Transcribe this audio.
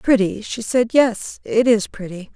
"Pretty," she said. "Yes, it is pretty."